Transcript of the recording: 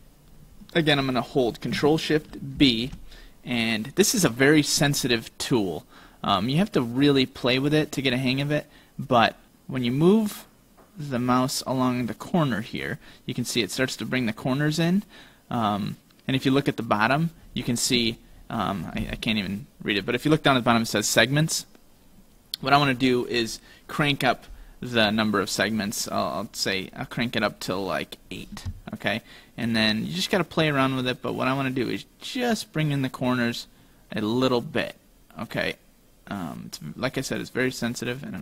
Again, I'm going to hold Control-Shift-B, and this is a very sensitive tool. You have to really play with it to get a hang of it, but when you move the mouse along the corner here, you can see it starts to bring the corners in, and if you look at the bottom, you can see, I can't even read it, but if you look down at the bottom it says segments. What I want to do is crank up the number of segments. I'll crank it up till like 8, okay? And then you just got to play around with it, but what I want to do is just bring in the corners a little bit, okay? Like I said, it's very sensitive, and